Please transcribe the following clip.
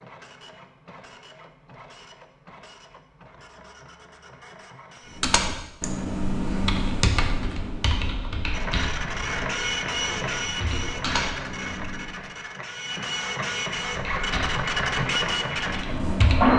(no speech)